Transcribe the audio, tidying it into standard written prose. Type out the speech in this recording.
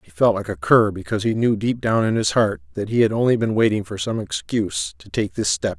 He felt like a cur because he knew deep down in his heart that he had only been waiting for some excuse to take this step